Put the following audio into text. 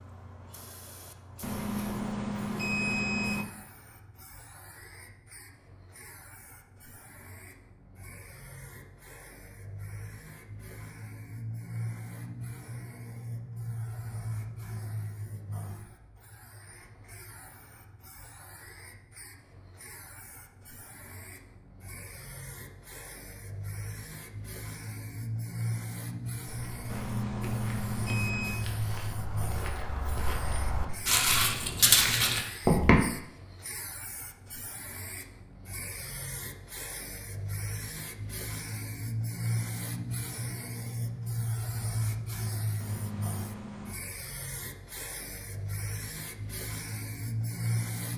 (no speech)